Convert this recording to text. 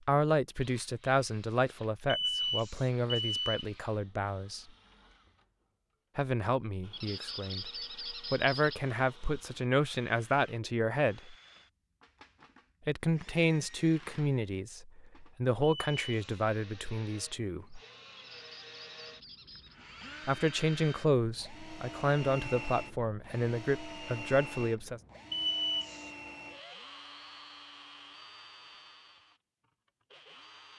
Our lights produced 1,000 delightful effects while playing over these brightly colored boughs. "Heaven help me," he exclaimed. "Whatever can have put such a notion as that into your head?" "It contains 2 communities, and the whole country is divided between these 2. After changing clothes, I climbed onto the platform and in the grip of dreadfully obsessed...